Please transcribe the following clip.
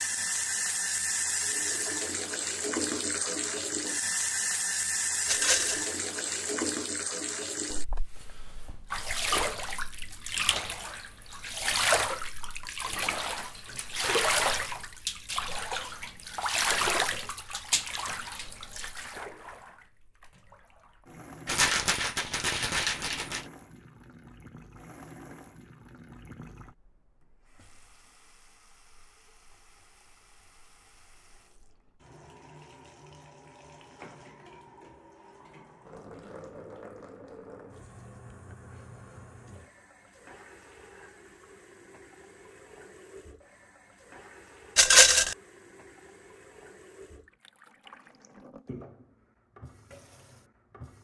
(no speech)